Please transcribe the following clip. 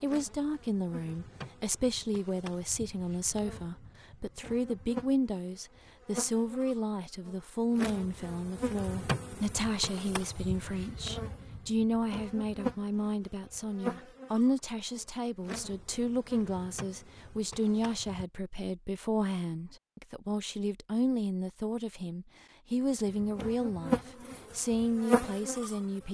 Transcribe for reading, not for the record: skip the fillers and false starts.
It was dark in the room, especially where they were sitting on the sofa, but through the big windows, the silvery light of the full moon fell on the floor. "Natasha," he whispered in French, "do you know I have made up my mind about Sonia?" On Natasha's table stood 2 looking glasses which Dunyasha had prepared beforehand. That while she lived only in the thought of him, he was living a real life, seeing new places and new people.